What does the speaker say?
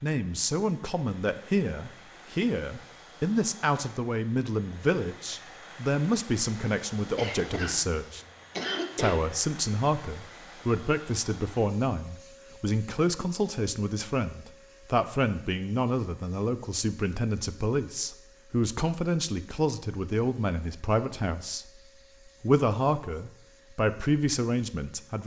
Names so uncommon that here, in this out-of-the-way Midland village, there must be some connection with the object of his search. Tower Simpson Harker, who had breakfasted before 9, was in close consultation with his friend, that friend being none other than the local superintendent of police, who was confidentially closeted with the old man in his private house. Wither Harker, by previous arrangement, had